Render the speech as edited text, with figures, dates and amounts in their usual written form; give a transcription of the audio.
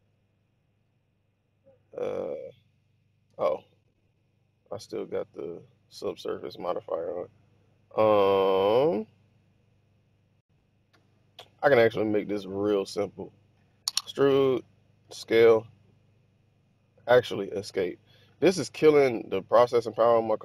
Uh, oh, I still got the subsurface modifier on. I can actually make this real simple. Extrude, scale, actually escape. This is killing the processing power of my